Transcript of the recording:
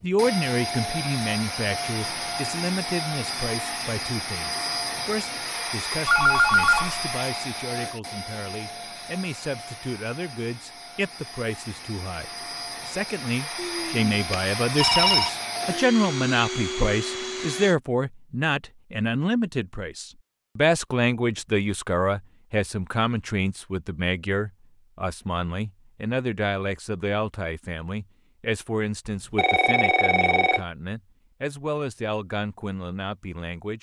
The ordinary competing manufacturer is limited in its price by two things. First, his customers may cease to buy such articles entirely and may substitute other goods if the price is too high. Secondly, they may buy of other sellers. A general monopoly price is therefore not an unlimited price. Basque language, the Euskara, has some common traits with the Magyar, Osmanli, and other dialects of the Altai family, as for instance with the Finnic on the Old Continent, as well as the Algonquin Lenape language,